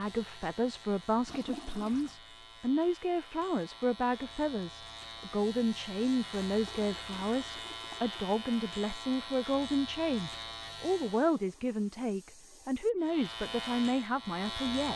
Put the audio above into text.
bag of feathers for a basket of plums, a nosegay of flowers for a bag of feathers, a golden chain for a nosegay of flowers, a dog and a blessing for a golden chain. All the world is give and take, and who knows but that I may have my apple yet.